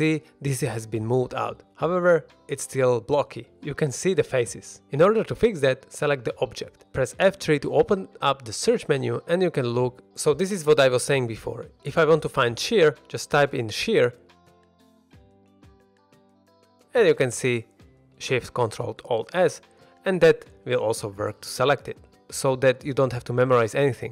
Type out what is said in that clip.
See, this has been moved out. However, it's still blocky. You can see the faces. In order to fix that, select the object. Press F3 to open up the search menu and you can look. So this is what I was saying before. If I want to find shear, just type in shear and you can see Shift Ctrl Alt S, and that will also work to select it, so that you don't have to memorize anything.